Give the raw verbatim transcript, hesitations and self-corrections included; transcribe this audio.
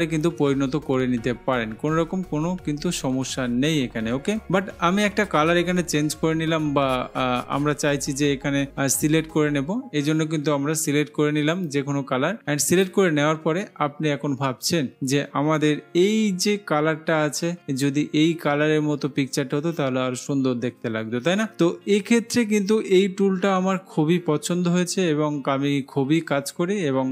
কিন্তু পরিণত করে নিতে পারেন, কোনো রকম কোনো কিন্তু সমস্যা নেই এখানে। ওকে, বাট আমি একটা কালার এখানে চেঞ্জ করে নিলাম, বা আমরা চাইছি যে এখানে সিলেক্ট করে নেব, এই জন্য কিন্তু আমরা সিলেক্ট করে নিলাম যে কোনো কালার। অ্যান্ড সিলেক্ট করে নেওয়ার পরে আপনি এখন ভাবছেন যে আমাদের এই যে কালারটা আছে, যদি এই কালারের মতো পিকচারটা হতো তাহলে আর সুন্দর দেখতে লাগতো, তাই না? তো এই ক্ষেত্রে কিন্তু এই টুলটা আমার খুবই পছন্দ হয়েছে এবং আমি খুবই কাজ করি এবং